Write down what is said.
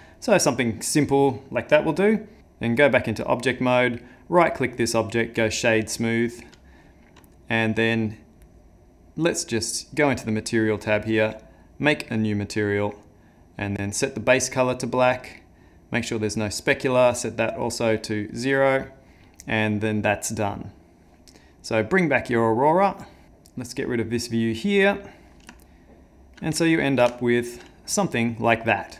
So something simple like that will do. Then go back into object mode, right click this object, go shade smooth, and then let's just go into the material tab here, make a new material, and then set the base color to black. Make sure there's no specular, set that also to 0, and then that's done. So bring back your Aurora. Let's get rid of this view here. And so you end up with something like that.